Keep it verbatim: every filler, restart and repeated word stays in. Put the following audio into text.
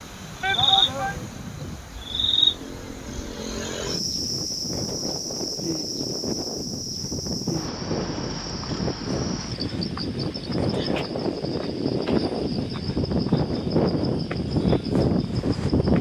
(no speech)